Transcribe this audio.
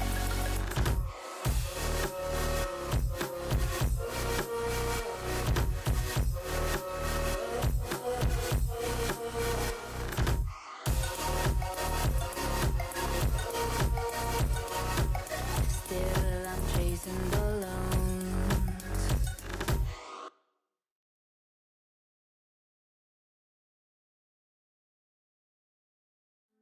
(no speech)